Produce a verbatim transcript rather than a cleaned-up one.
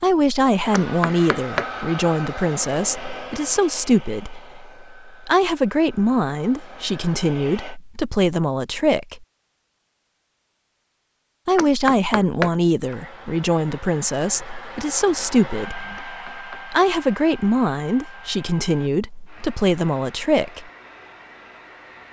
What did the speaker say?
"I wish I hadn't one either," rejoined the Princess. "It is so stupid. I have a great mind," she continued, "to play them all a trick." "I wish I hadn't one either," rejoined the Princess. "It is so stupid. I have a great mind," she continued, "to play them all a trick."